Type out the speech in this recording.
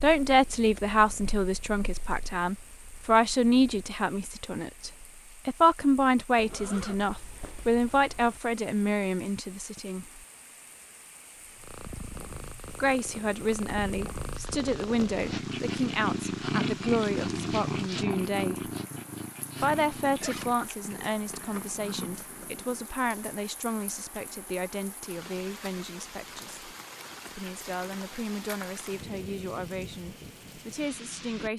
Don't dare to leave the house until this trunk is packed, Anne, for I shall need you to help me sit on it. If our combined weight isn't enough, we'll invite Elfreda and Miriam into the sitting. Grace, who had risen early, stood at the window, looking out at the glory of the sparkling June day. By their furtive glances and earnest conversation, it was apparent that they strongly suspected the identity of the avenging spectres. The Japanese girl and the prima donna received her usual ovation. The tears that stood in Grace's